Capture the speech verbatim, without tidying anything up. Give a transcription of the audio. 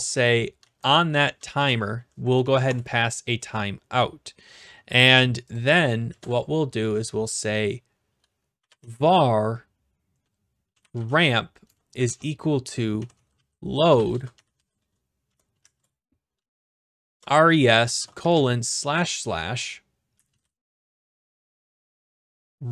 say on that timer, we'll go ahead and pass a timeout. And then what we'll do is we'll say var ramp is equal to load res colon slash slash